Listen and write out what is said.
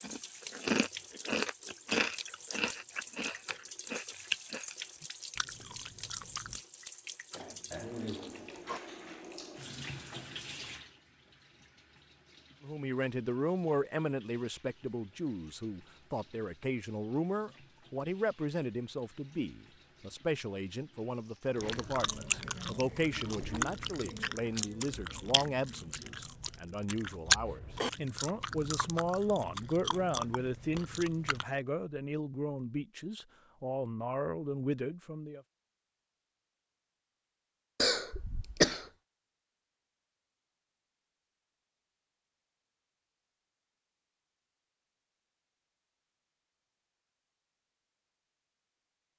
Whom he rented the room were eminently respectable Jews who thought their occasional roomer what he represented himself to be, a special agent for one of the federal departments, a vocation which naturally explained the lizard's long absences and unusual hours. In front was a small lawn girt round with a thin fringe of haggard and ill-grown beeches, all gnarled and withered from the